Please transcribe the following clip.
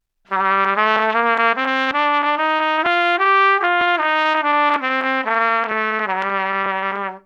(no speech)